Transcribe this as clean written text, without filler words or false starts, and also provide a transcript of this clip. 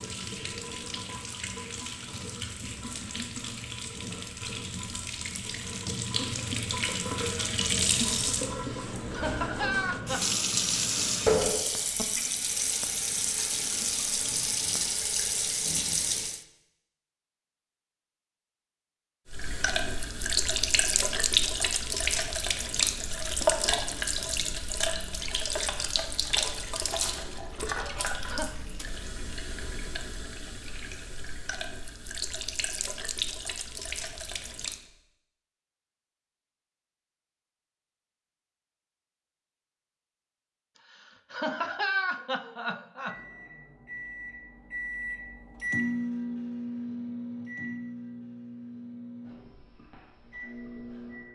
(no speech)